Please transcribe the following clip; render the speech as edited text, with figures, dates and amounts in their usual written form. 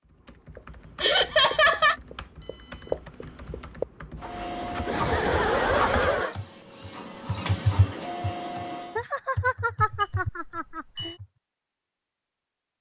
(no speech)